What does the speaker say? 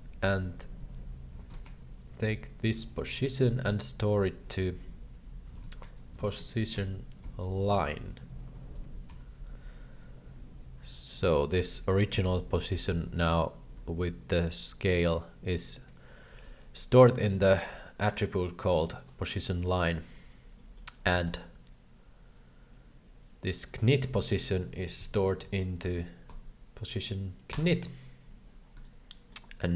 and take this position and store it to position line. So this original position now with the scale is stored in the attribute called position line, and this knit position is stored into position knit.